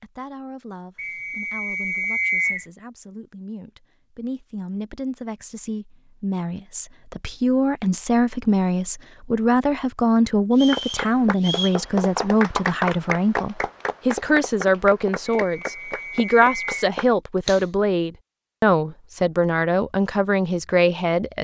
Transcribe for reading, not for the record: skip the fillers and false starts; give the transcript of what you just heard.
At that hour of love, an hour when voluptuousness is absolutely mute, beneath the omnipotence of ecstasy, Marius, the pure and seraphic Marius, would rather have gone to a woman of the town than have raised Cosette's robe to the height of her ankle. His curses are broken swords. He grasps a hilt without a blade. No, said Bernardo, uncovering his grey head